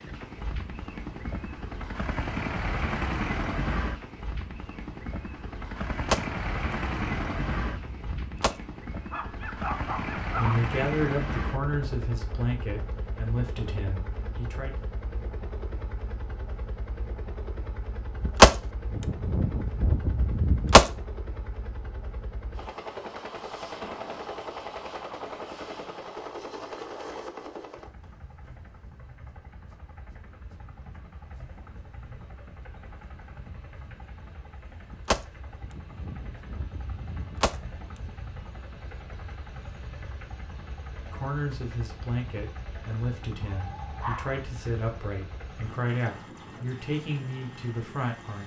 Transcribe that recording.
When they gathered up the corners of his blanket and lifted him, he tried to sit upright and cried out, "You're taking me to the front, aren't